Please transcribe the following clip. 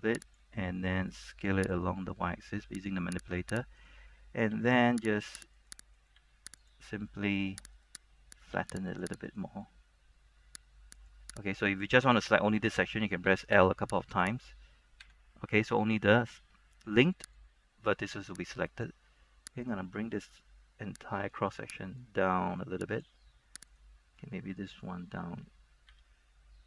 it and then scale it along the y-axis using the manipulator, and then just simply flatten it a little bit more. Okay, so if you just want to select only this section, you can press L a couple of times. Okay, so only the linked vertices will be selected. Okay, I'm going to bring this entire cross section down a little bit. Okay, maybe this one down